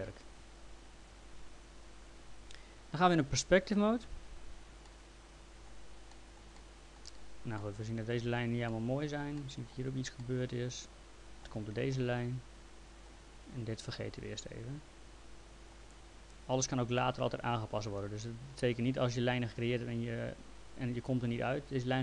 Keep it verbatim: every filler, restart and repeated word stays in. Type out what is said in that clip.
Dan gaan we in een perspective mode. Nou goed, we zien dat deze lijnen niet helemaal mooi zijn. We zien dat hier ook iets gebeurd is. Het komt door deze lijn. En dit vergeten we eerst even. Alles kan ook later altijd aangepast worden. Dus dat betekent niet als je lijnen gecreëerd hebt en je, en je komt er niet uit. Deze lijn